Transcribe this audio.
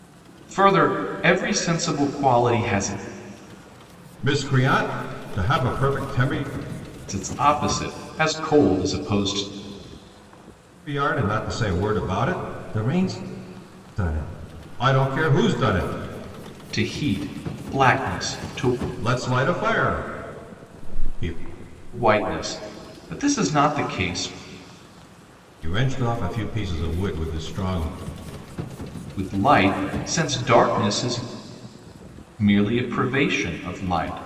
Further, every sensible quality has it. Miscreant, to have a perfect temper. It's its opposite, as cold as opposed to yard and not to say a word about it. The rain's done it. I don't care who's done it. To heat, blackness, to let's light a fire. Whiteness. But this is not the case. You wrenched off a few pieces of wood with a strong... With light, since darkness is merely a privation of light.